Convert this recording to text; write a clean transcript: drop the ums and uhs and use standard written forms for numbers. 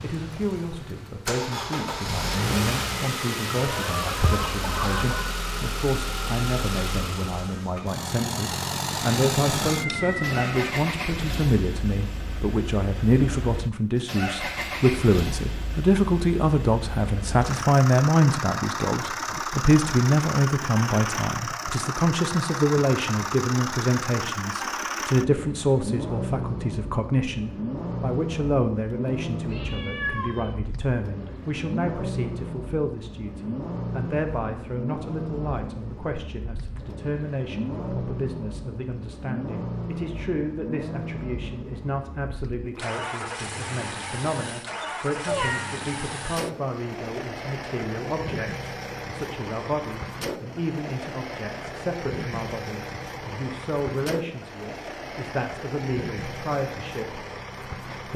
It is a curiosity that those intrigued in my opinion completely reverted on that particular occasion. Of course, I never make any when I am in my right senses, and that I spoke a certain language once pretty familiar to me, but which I have nearly forgotten from disuse, with fluency. The difficulty other dogs have in satisfying their minds about these dogs appears to be never overcome by time. It is the consciousness of the relation of given representations to the different sources or faculties of cognition, by which alone their relation to each other can be rightly determined. We shall now proceed to fulfil this duty, and thereby throw not a little light on the question as to the determination of the proper business of the understanding. It is true that this attribution is not absolutely characteristic of mental phenomena, for it happens that we put a part of our ego into material objects, such as our body, and even into objects separate from our body, and whose sole relation to it is that of a legal proprietorship.